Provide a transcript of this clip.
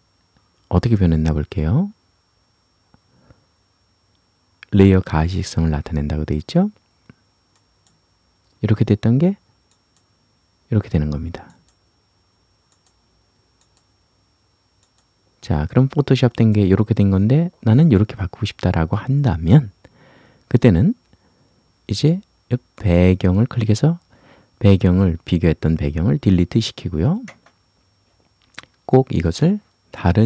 어떻게 변했나 볼게요. 레이어 가시성을 나타낸다고 되어 있죠? 이렇게 됐던 게 이렇게 되는 겁니다. 자, 그럼 포토샵 된 게 이렇게 된 건데 나는 이렇게 바꾸고 싶다라고 한다면 그때는 이제 이 배경을 클릭해서 배경을 비교했던 배경을 딜리트 시키고요. 꼭 이것을 다른